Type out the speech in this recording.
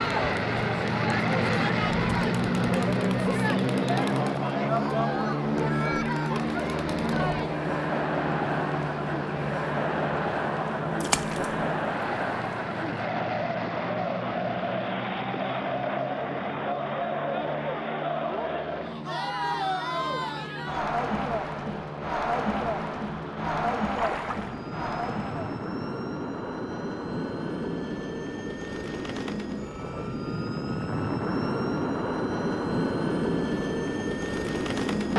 (no speech)